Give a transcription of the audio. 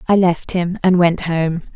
I left him and went home.